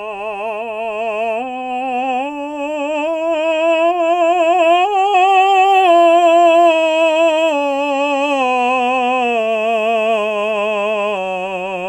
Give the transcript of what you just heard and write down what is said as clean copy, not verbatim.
(no speech)